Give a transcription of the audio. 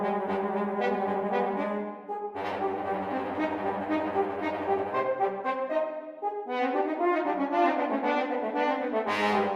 (no speech)